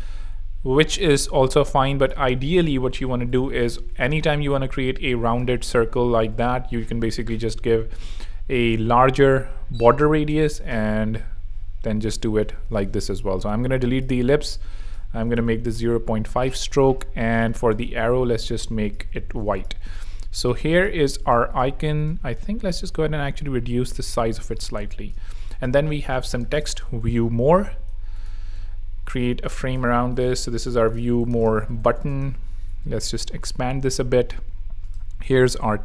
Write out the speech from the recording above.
which is also fine. But ideally what you want to do is anytime you want to create a rounded circle like that, you can basically just give a larger border radius and then just do it like this as well. So I'm going to delete the ellipse. I'm going to make the 0.5 stroke, and for the arrow, let's just make it white. So here is our icon. I think let's just go ahead and actually reduce the size of it slightly. And then we have some text, view more, create a frame around this. So this is our view more button. Let's just expand this a bit. Here's our